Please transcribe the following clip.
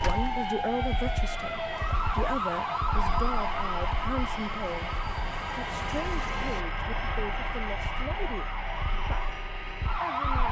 One was the Earl of Rochester, the other his dark-eyed, handsome beau. That strange age with the birth of the lost lady. Bah! Every man